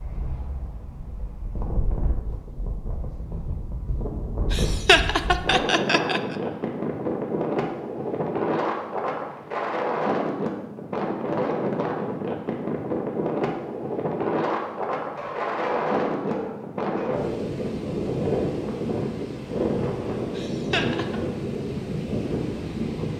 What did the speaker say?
(no speech)